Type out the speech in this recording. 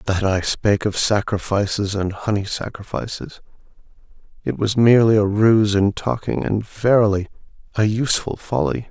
that I spake of sacrifices and honey sacrifices. It was merely a ruse in talking, and verily a useful folly.